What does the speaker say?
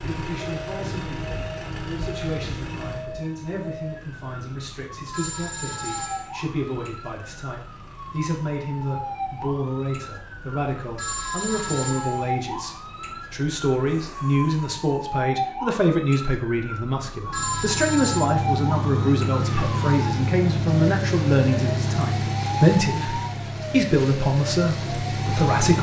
The condition of vice and evil. In all situations requiring impotence, and everything that confines and restricts his physical activity should be avoided by this type. These have made him the born orator, the radical, and the reformer of all ages. True stories, news in the sports page, are the favourite newspaper reading of the muscular. The strenuous life was another of Roosevelt's pet phrases and came from the natural learnings of his type. Mentive. He's built upon the circle. The thoracic